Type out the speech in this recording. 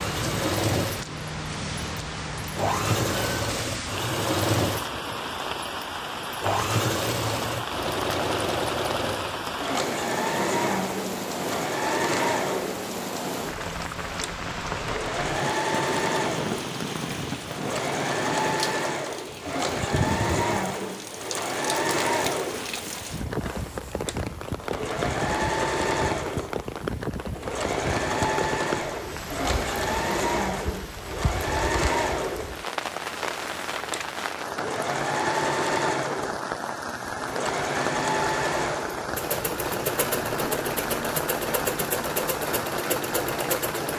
(no speech)